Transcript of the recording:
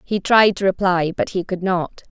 He tried to reply, but he could not.